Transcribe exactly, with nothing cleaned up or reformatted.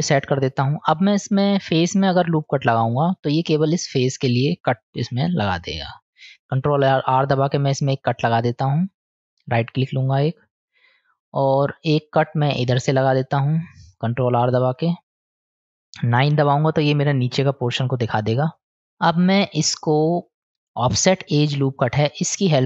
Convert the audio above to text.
Set कर देता हूँ। अब मैं इसमें फेस में अगर लूप कट लगाऊंगा तो ये केवल इस फेस के लिए कट इसमें लगा देगा। कंट्रोल आर दबा के मैं इसमें एक कट लगा देता हूँ, राइट क्लिक लूँगा एक, और एक कट मैं इधर से लगा देता हूँ कंट्रोल आर दबा के। नाइन दबाऊंगा तो ये मेरा नीचे का पोर्शन को दिखा देगा। अब मैं इसको ऑफसेट एज लूप कट है, इसकी हेल्प